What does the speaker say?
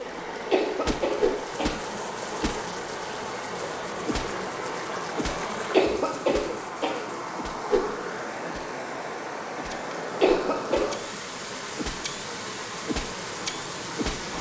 (no speech)